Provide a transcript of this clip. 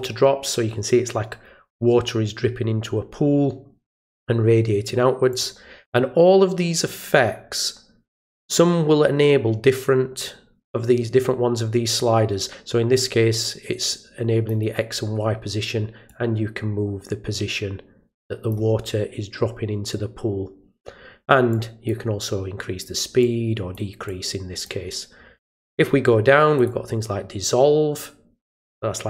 drops, so you can see it's like water is dripping into a pool and radiating outwards. And all of these effects, some will enable different ones of these sliders. So in this case, it's enabling the X and Y position, and you can move the position that the water is dropping into the pool. And you can also increase the speed or decrease in this case. If we go down, we've got things like dissolve. That's like